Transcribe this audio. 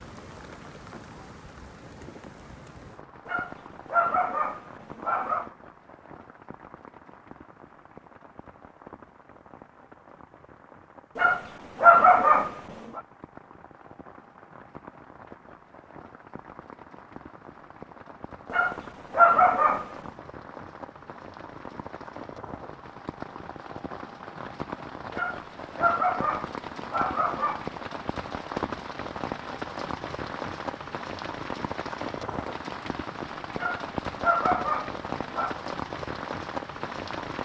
(no speech)